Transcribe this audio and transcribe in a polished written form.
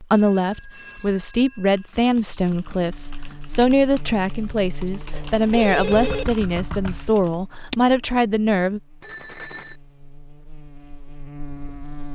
On the left were the steep red sandstone cliffs, so near the track in places that a mare of less steadiness than the sorrel might have tried the nerve